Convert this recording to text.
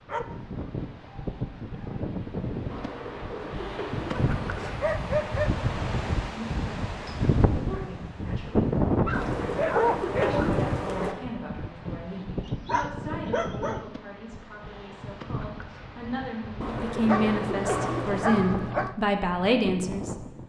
Another movement became manifest or Zin by ballet dancers.